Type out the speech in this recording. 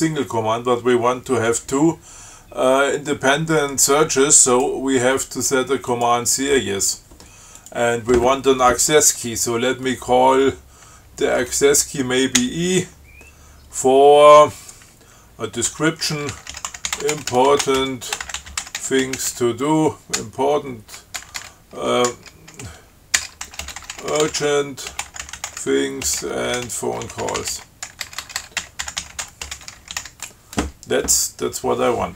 single command, but we want to have two independent searches, so we have to set a command series. And we want an access key, so let me call the access key maybe E for a description, important things to do, important urgent things and phone calls. That's what I want.